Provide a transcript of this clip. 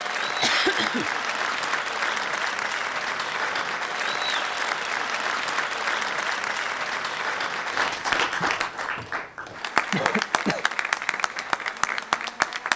(no speech)